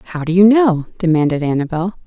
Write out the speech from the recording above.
"How do you know?" demanded Annabelle.